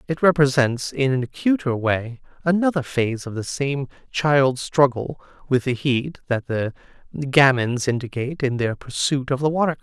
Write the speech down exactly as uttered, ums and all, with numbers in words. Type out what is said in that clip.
It represents, in an acuter way, another phase of the same child struggle with the heat that the gamins indicate in their pursuit of the water